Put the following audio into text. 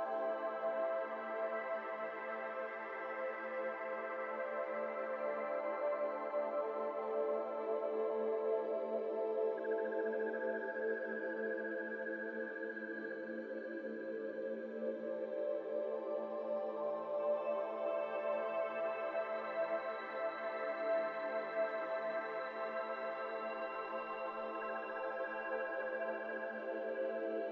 (no speech)